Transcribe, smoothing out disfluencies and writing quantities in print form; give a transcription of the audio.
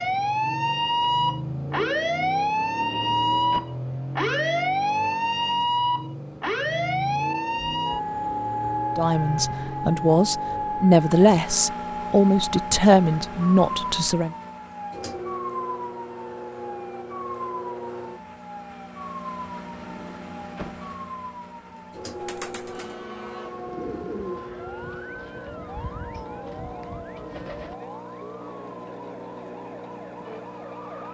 diamonds, and was, nevertheless, almost determined not to surrender.